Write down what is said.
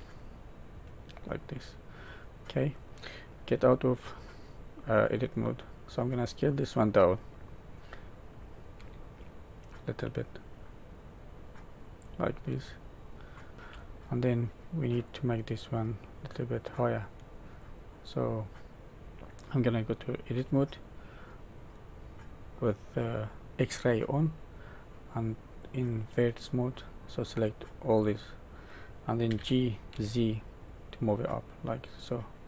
like this. Okay, get out of edit mode. So I'm gonna scale this one down a little bit like this, and then we need to make this one a little bit higher. So I'm gonna go to edit mode with X-ray on and inverse mode, so select all this and then G, Z to move it up like so.